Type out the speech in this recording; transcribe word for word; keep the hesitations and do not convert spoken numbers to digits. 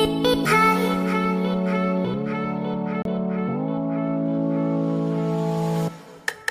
(no speech)